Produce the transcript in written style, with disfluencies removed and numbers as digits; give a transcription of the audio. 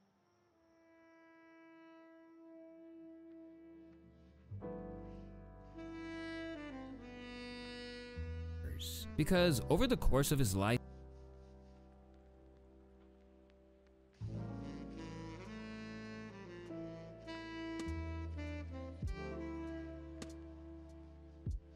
Because over the course of his life,